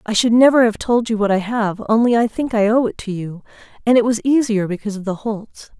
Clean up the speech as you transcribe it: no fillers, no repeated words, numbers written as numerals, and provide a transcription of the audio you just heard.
I should never have told you what I have, only I think I owe it to you, and it was easier because of the Holts.